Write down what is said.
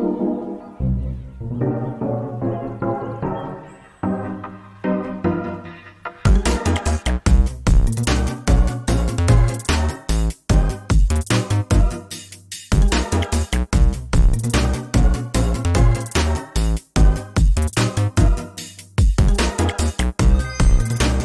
(no speech)